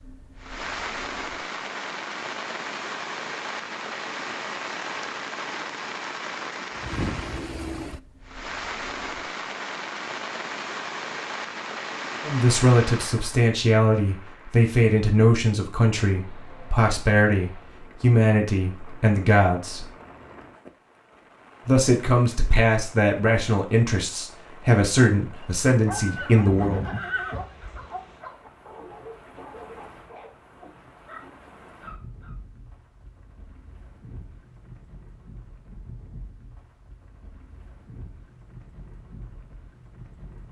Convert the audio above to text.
This relative substantiality, they fade into notions of country, prosperity, humanity, and the gods. Thus it comes to pass that rational interests have a certain ascendancy in the world.